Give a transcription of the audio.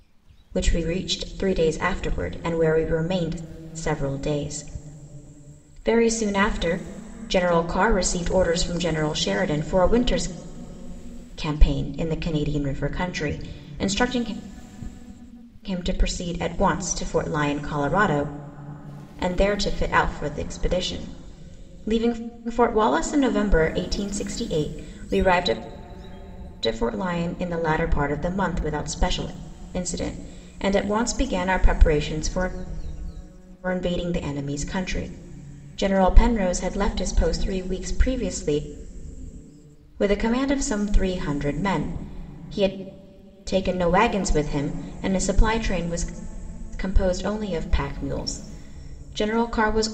which we reached 3 days afterward, and where we remained several days. Very soon after, General Carr received orders from General Sheridan for a winter's campaign in the Canadian River Country, instructing him to proceed at once to Fort Lyon, Colorado, and there to fit out for the expedition. Leaving Fort Wallace in November 1868, we arrived at Fort Lyon in the latter part of the month without special incident, and at once began our preparations for invading the enemy's country. General Penrose had left his post 3 weeks previously with a command of some 300 men. He had taken no wagons with him, and his supply train was composed only of pack mules. General Carr was